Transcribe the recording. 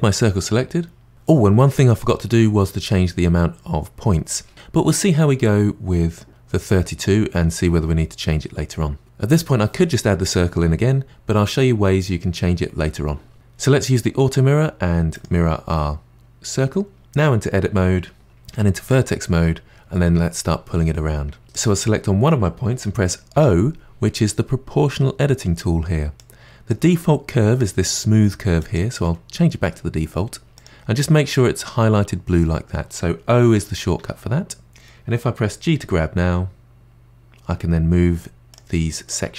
My circle selected. Oh, and one thing I forgot to do was to change the amount of points. But we'll see how we go with the 32 and see whether we need to change it later on. At this point I could just add the circle in again, but I'll show you ways you can change it later on. So let's use the auto mirror and mirror our circle. Now into edit mode and into vertex mode, and then let's start pulling it around. So I'll select on one of my points and press O, which is the proportional editing tool here. The default curve is this smooth curve here, so I'll change it back to the default. And just make sure it's highlighted blue like that. So O is the shortcut for that. And if I press G to grab now, I can then move these sections